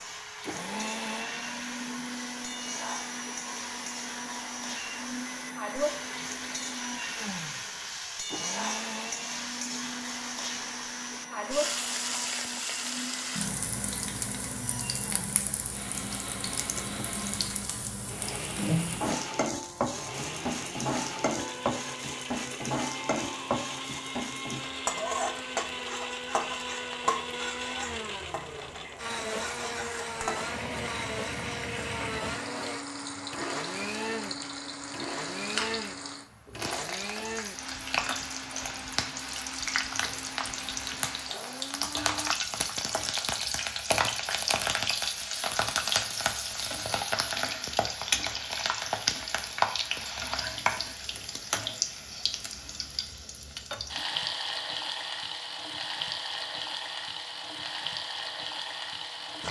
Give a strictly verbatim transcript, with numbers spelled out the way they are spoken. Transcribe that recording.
Aduh. Aduh.